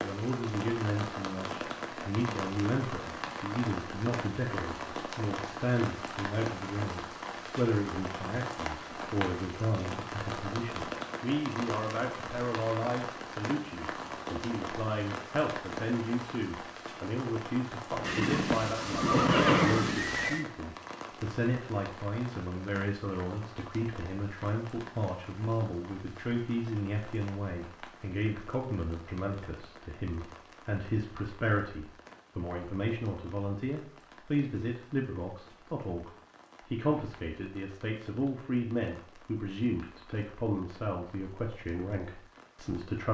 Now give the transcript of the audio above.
ونود جدا and we went there. We eated multi-decades. We expand the life together, whether it was by accident or withdrawn as a condition. We are about to peril our lives to salute you. And he replied, help defend you too. Camille refused to live by that report and urged to excuse him. The Senate likewise, among various other honours, decreed for him a triumphal arch of marble with the trophies in the Appian Way, and gave the cognomen of Germanicus to him and his prosperity. For more information or to volunteer, please visit LibriVox.org. He confiscated the estates of all freed men who presumed to take upon themselves the equestrian rank, since to